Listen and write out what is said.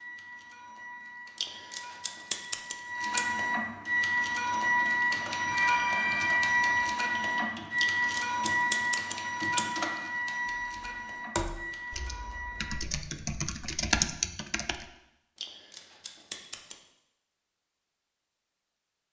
(no speech)